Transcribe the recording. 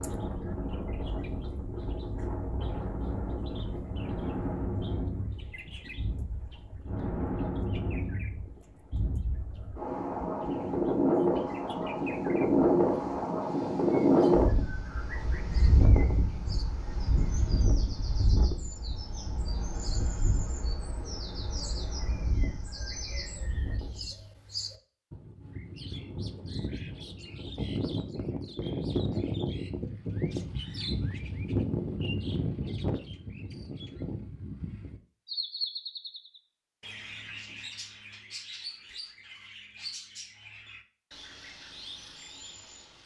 (no speech)